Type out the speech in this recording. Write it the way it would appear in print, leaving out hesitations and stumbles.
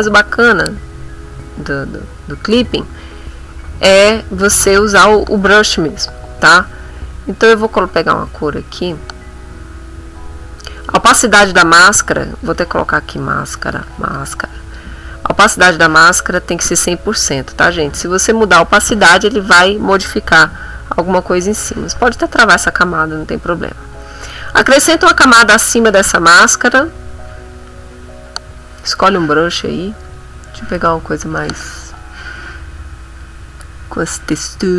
bacana do clipping é você usar o brush mesmo, tá? Então eu vou pegar uma cor aqui. A opacidade da máscara, vou ter que colocar aqui máscara. A opacidade da máscara tem que ser 100%, tá, gente? Se você mudar a opacidade, ele vai modificar alguma coisa em cima. Você pode até travar essa camada, não tem problema. Acrescenta uma camada acima dessa máscara. Escolhe um brush aí. Deixa eu pegar uma coisa mais com essa textura.